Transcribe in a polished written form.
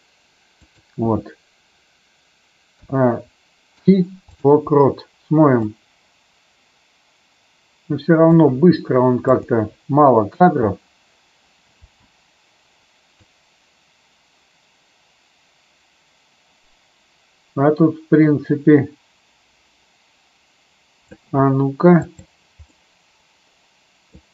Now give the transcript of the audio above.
Вот. Кислород смоем. Но все равно быстро он как-то мало кадров. А тут, в принципе, а ну-ка.